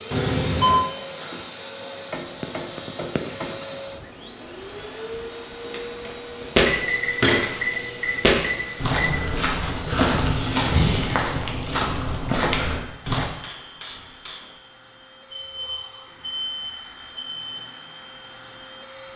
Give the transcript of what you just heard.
(no speech)